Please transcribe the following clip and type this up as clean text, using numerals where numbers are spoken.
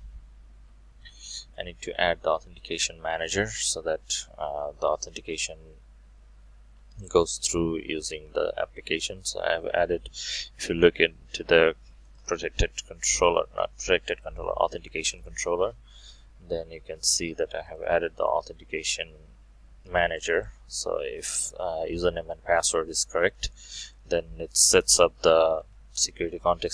I need to add the authentication manager so that the authentication goes through using the applications I have added. If you look into the authentication controller, then you can see that I have added the authentication manager. So if username and password is correct, then it sets up the security context